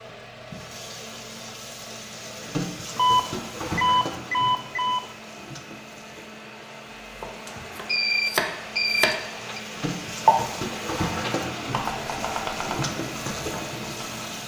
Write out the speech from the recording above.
(no speech)